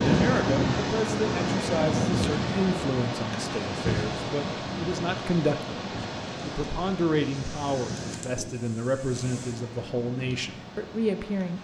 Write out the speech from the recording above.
In America, the president exercises a certain influence on state affairs, but it is not conducted. The preponderating power is vested in the representatives of the whole nation. Reappearing